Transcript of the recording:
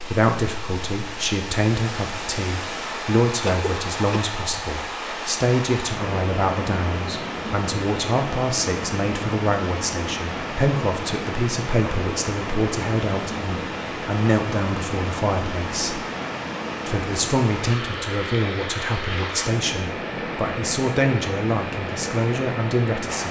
Without difficulty she obtained her cup of tea, loitered over it as long as possible, stayed yet a while about the Downs, and towards 6:30 made for the railway station. Pencroft took the piece of paper which the reporter held out to him, and knelt down before the fireplace, for he was strongly tempted to reveal what had happened at the station, but he saw danger alike in disclosure and in reticence.